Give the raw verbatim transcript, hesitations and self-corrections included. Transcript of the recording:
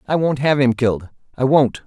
I won't have him killed. I won't.